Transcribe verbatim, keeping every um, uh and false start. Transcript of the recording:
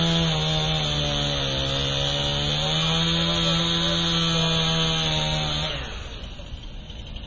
(no speech)